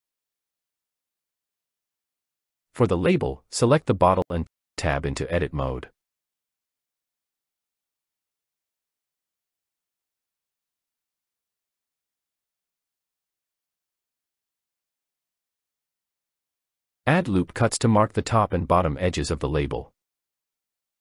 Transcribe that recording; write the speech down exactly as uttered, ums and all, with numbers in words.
For the label, select the bottle and tab into edit mode. Add loop cuts to mark the top and bottom edges of the label.